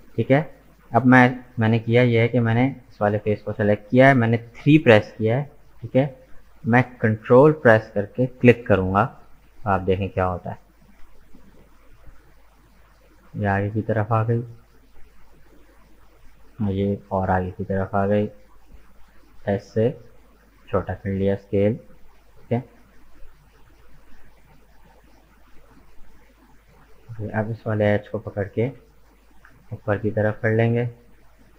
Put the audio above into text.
ठीक है, अब मैंने किया ये है कि मैंने इस वाले फेस को सेलेक्ट किया है, मैंने 3 प्रेस किया है। ठीक है, मैं कंट्रोल प्रेस करके क्लिक करूँगा, आप देखें क्या होता है। ये आगे की तरफ आ गई, ये और आगे की तरफ आ गई, ऐसे छोटा कर लिया स्केल। ठीक है, अब इस वाले एज को पकड़ के ऊपर की तरफ कर लेंगे।